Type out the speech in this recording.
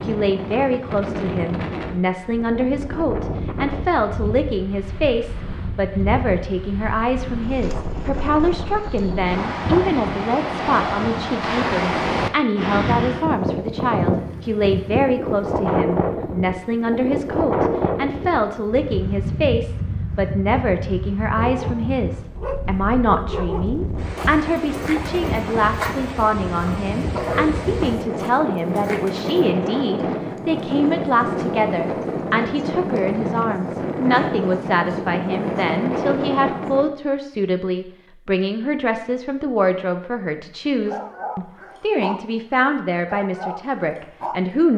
She lay very close to him, nestling under his coat, and fell to licking his face, but never taking her eyes from his. Her pallor struck him then, even as the red spot on the cheek deepened, and he held out his arms for the child. She lay very close to him, nestling under his coat, and fell to licking his face, but never taking her eyes from his. Am I not dreaming? And her beseeching and lastly fawning on him, and seeming to tell him that it was she indeed, they came at last together, and he took her in his arms. Nothing would satisfy him then till he had clothed her suitably, bringing her dresses from the wardrobe for her to choose, fearing to be found there by Mr. Tebrick, and who